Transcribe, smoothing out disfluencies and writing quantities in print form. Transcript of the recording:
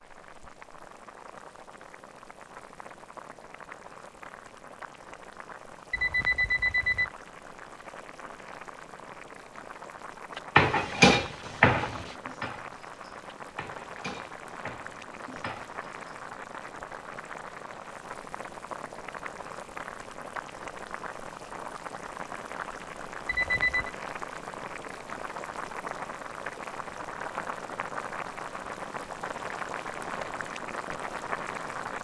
(no speech)